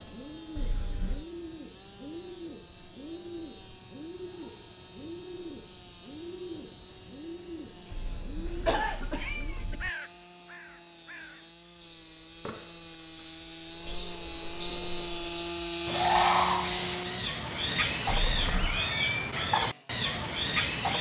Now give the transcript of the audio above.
(no speech)